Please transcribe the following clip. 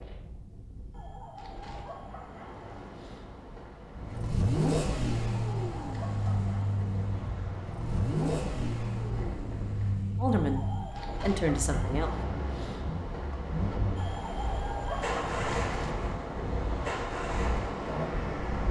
Alderman, and turn to something else.